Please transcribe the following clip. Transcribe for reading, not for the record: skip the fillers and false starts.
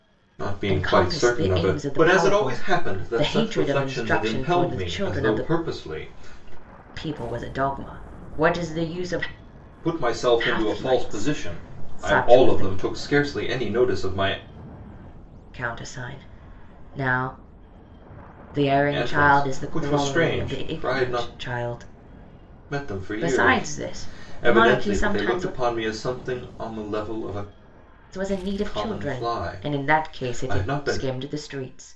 not being quite certain of it. But as it always happened, that such reflections had impelled me, as though purposely. People was a dogma. What is the use of... Put myself into a false position. All of them took scarcely any notice of my... Countersign. Now, the erring child is the clone of the ignorant child. Met them for years. Besides this, evidently they looked upon me as something on the level of a... It was in need of children, and in that case it had skimmed the streets.